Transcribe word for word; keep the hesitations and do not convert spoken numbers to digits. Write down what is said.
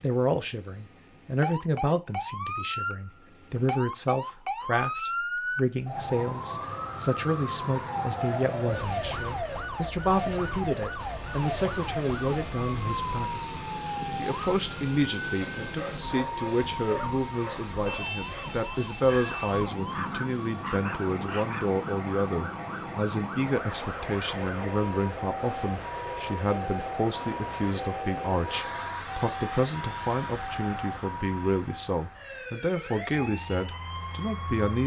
They were all shivering, and everything about them seemed to be shivering. The river itself, craft, rigging, sails, such early smoke as there yet was on the shore. Mister Boffin repeated it, and the secretary wrote it down in his pocket-book. He approached immediately and took the seat to which her movements invited him, that Isabella's eyes were continually bent towards one door or the other, as in eager expectation, and remembering how often she had been falsely accused of being arch, thought the present a fine opportunity for being really so, and therefore gaily said, "Do not be uneasy.